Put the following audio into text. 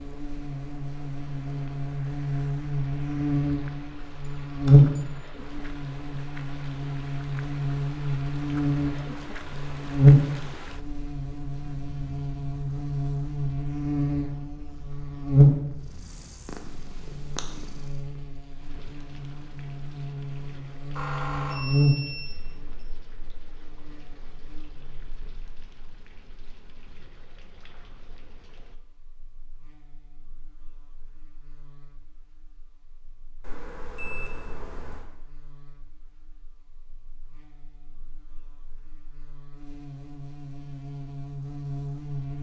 (no speech)